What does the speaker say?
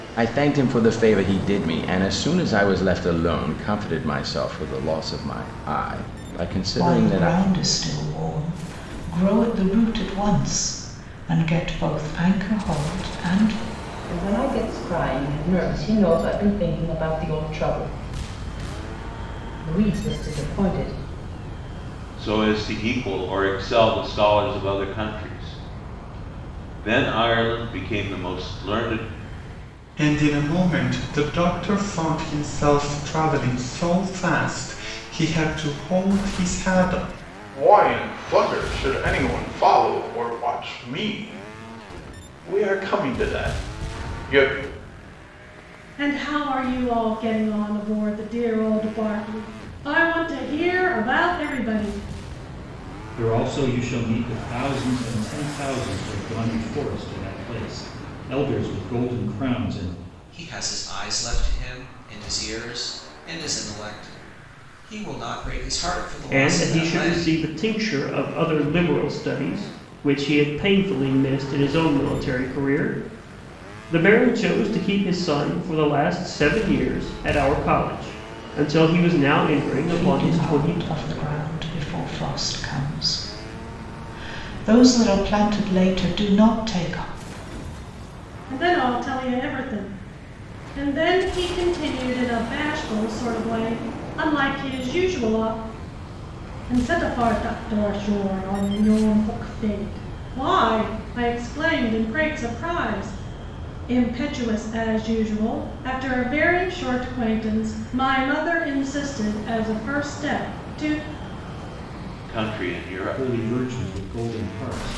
I thanked him for the favor he did me, and as soon as I was left alone, comforted myself with the loss of my eye by considering that while the ground is still warm, grow at the root at once, and get both anchor hold and... And when I get crying and nervous, he knows I've been thinking about the old trouble. Louise was disappointed. So as to equal or excel the scholars of other countries. Then Ireland became the most learned. And in a moment the doctor found himself traveling so fast he had to hold his head up. Why in thunder should anyone follow or watch me? We are coming to that. Yep. And how are you all getting on aboard the dear old Bartley? I want to hear about everybody. Here also you shall meet with thousands and 10,000s who have gone before us to that place, elders with golden crowns and... He has his eyes left to him, and his ears, and his intellect. He will not break his heart for the loss of that land. And that he should receive a tincture of other liberal studies, which he had painfully missed in his own military career. The Baron chose to keep his son for the last 7 years at our college, until he was now entering upon his 20th off the ground before frost comes. Those that are planted later do not take up. And then I'll tell you everything. And then he continued in a bashful sort of way, unlike his usual and set apart Dr. Shore on your hook fate. Why? I exclaimed in great surprise. Impetuous as usual, after a very short acquaintance, my mother insisted as a first step to country in Europe. Holy virgins with golden hearts,